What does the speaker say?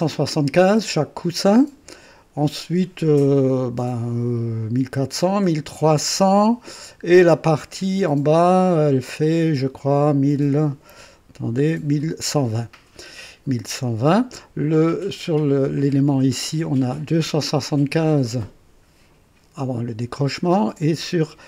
175 chaque coussin. Ensuite 1400, 1300 et la partie en bas elle fait je crois 1120. Sur l'élément ici on a 275 avant le décrochement et sur